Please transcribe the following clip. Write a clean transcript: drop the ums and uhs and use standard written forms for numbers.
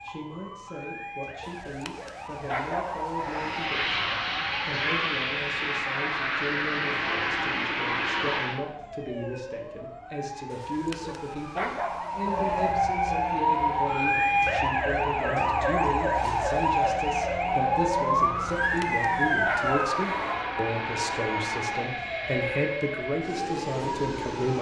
She might say what she thinks, but her mouth followed no conviction. Her mental eyes saw signs of genuine deference to these words that were not to be mistaken. As to the fewness of the people, and the absence of the able body, she pointed out to me with some justice that this was exactly what we were to expect. This strange system, and had the greatest desire to accompany